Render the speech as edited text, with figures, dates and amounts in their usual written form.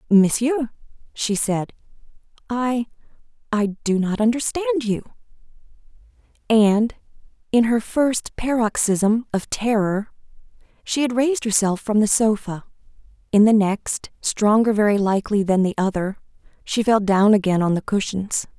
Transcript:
"Monsieur," she said, I do not understand you." And, in her first paroxysm of terror, she had raised herself from the sofa. In the next, stronger very likely than the other, she fell down again on the cushions.